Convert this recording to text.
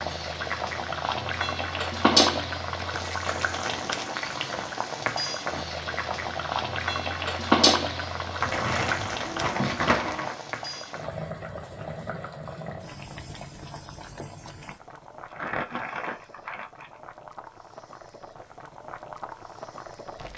(no speech)